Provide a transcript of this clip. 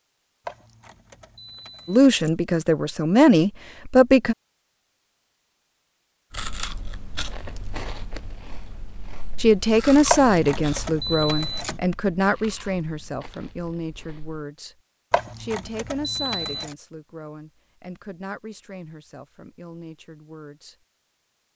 Pollution because there were so many, but because she had taken a side against Luke Rowan and could not restrain herself from ill-natured words. She had taken a side against Luke Rowan and could not restrain herself from ill-natured words.